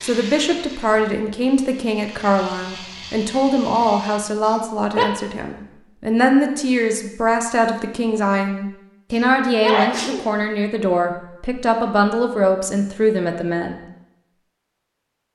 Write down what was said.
So the bishop departed and came to the king at Carlisle, and told him all how Sir Launcelot answered him. And then the tears burst out of the king's eyes. Thénardier went to the corner near the door, picked up a bundle of ropes, and threw them at the men.